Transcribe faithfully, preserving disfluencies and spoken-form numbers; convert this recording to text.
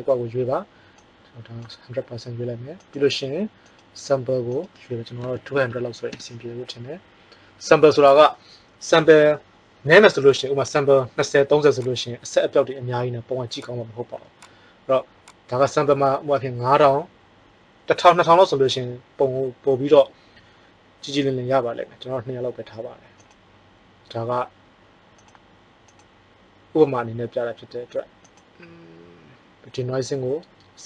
ကောက်ကိုရွေးပါကျွန်တော် one hundred percent ရွေးလိုက်မယ်ပြီးလို့ရှိရင် sample ကိုရွေးတယ်ကျွန်တော်တို့ two hundred လောက်ဆိုရင်အဆင်ပြေလို့ထင်တယ် sample ဆိုတာက sample နည်းမယ်ဆိုလို့ရှိရင်ဥပမာ sample twenty thirtyဆိုလို့ရှိရင်အဆက်အပြောက်တွေအများကြီးနဲ့ပုံမှန်ကြည့်ကောင်းမှာမဟုတ်ပါဘူးအဲ့တော့ဒါက sample မှာဥပမာဖြင့်five thousand one thousand two thousandလောက်ဆိုလို့ရှိရင်ပုံကိုပို့ပြီးတော့ကြည့်ကြည့်လင်းလင်းရပါလိမ့်မယ်ကျွန်တော်two hundredလောက်ပဲထားပါတယ်ဒါကဥပမာအနေနဲ့ပြတာဖြစ်တဲ့အတွက်ဒီ noising ကို